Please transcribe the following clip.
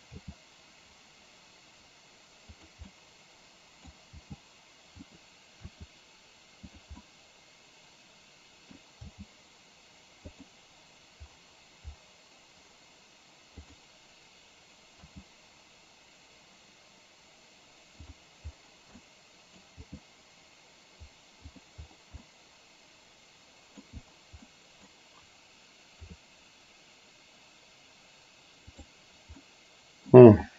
Hmm.